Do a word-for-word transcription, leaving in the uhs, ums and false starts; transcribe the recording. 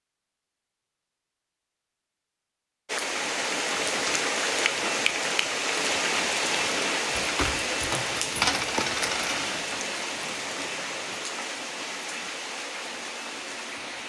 (no speech)